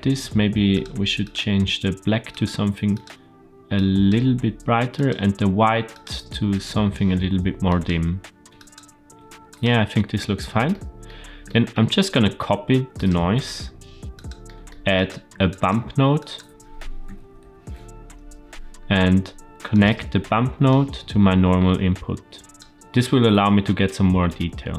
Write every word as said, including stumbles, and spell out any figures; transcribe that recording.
this. Maybe we should change the black to something a little bit brighter and the white to something a little bit more dim. Yeah, I think this looks fine. Then I'm just gonna copy the noise, add a bump node, and connect the bump node to my normal input. This will allow me to get some more detail.